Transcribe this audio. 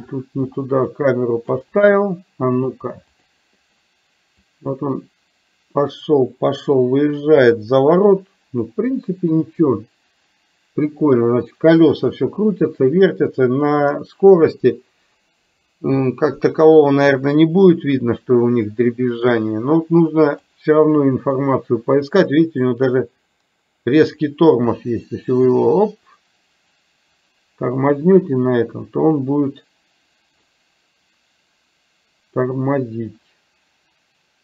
Тут не туда камеру поставил. А ну-ка. Вот он пошел, выезжает за ворот. Ну, в принципе, ничего. Прикольно. Значит, колеса все крутятся, вертятся на скорости. Как такового, наверное, не будет видно, что у них дребезжание. Но вот нужно все равно информацию поискать. Видите, у него даже резкий тормоз есть. Если вы его тормознете на этом, то он будет тормозить.